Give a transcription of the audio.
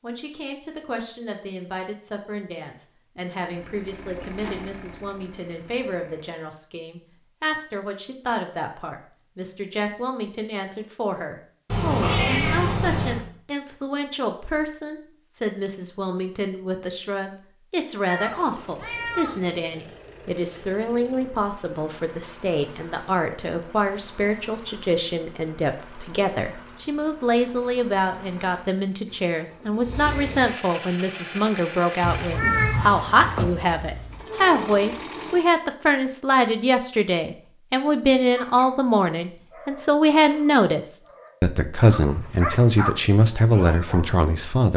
When she came to the question of the invited supper and dance, and having previously committed Mrs. Wilmington in favour of the general scheme, asked her what she thought of that part, Mr. Jack Wilmington answered for her. "Oh, am I such an influential person?" said Mrs. Wilmington, with a shrug. "It's rather awful, isn't it, Annie?" It is thrillingly possible for the state and the art to acquire spiritual tradition and depth together. She moved lazily about and got them into chairs, and was not resentful when Mrs. Munger broke out with, "How hot you have it!" "Have we? We had the furnace lighted yesterday, and we've been in all the morning, and so we hadn't noticed." "The cousin, and tells you that she must have a letter from Charlie's father.